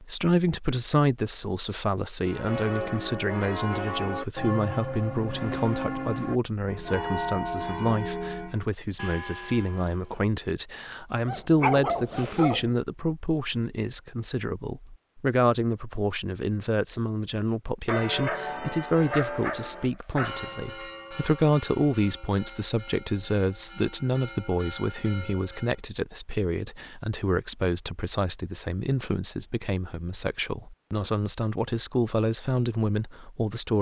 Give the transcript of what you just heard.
Striving to put aside this source of fallacy, and only considering those individuals with whom I have been brought in contact by the ordinary circumstances of life, and with whose modes of feeling I am acquainted, I am still led to the conclusion that the proportion is considerable. Regarding the proportion of inverts among the general population, it is very difficult to speak positively. With regard to all these points, the subject observes that none of the boys with whom he was connected at this period, and who were exposed to precisely the same influences, became homosexual. I do not understand what his schoolfellows found in women, or the story